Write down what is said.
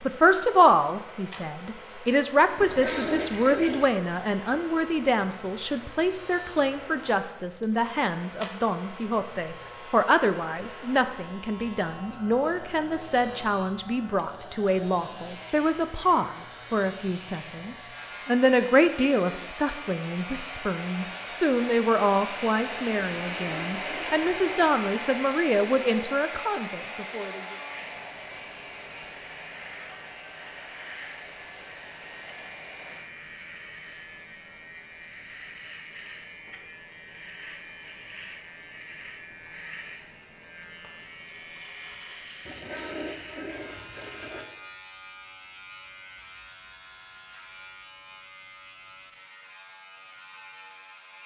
"But first of all," he said, "it is requisite that this worthy duenna and unworthy damsel should place their claim for justice in the hands of Don Quixote, for otherwise nothing can be done, nor can the said challenge be brought to a lawful." There was a pause for a few seconds, and then a great deal of scuffling and whispering. Soon they were all quite merry again, and Mrs. Darnley said Maria would enter a convent before the year.